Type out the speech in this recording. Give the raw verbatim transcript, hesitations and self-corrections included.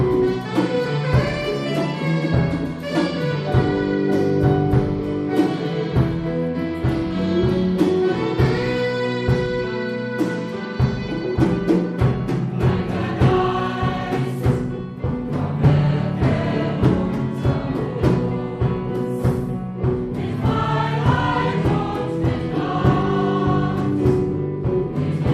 (no speech)